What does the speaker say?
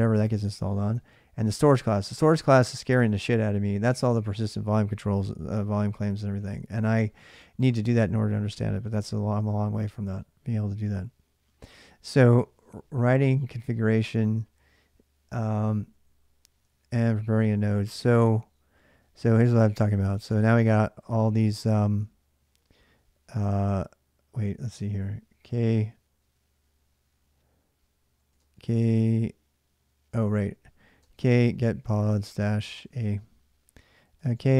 whatever that gets installed on. And the storage class. The storage class is scaring the shit out of me. That's all the persistent volume controls, volume claims and everything. And I need to do that in order to understand it, but I'm a long way from that, being able to do that. So writing configuration and preparing a node. So here's what I'm talking about. So now we got all these, wait, let's see here. Oh, right. K get pods dash A. Okay.